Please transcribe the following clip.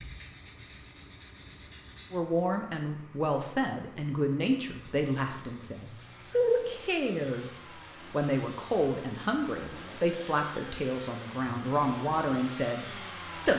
were warm and well-fed and good-natured, they laughed and said, "Who cares?" When they were cold and hungry, they slapped their tails on the ground or on the water and said,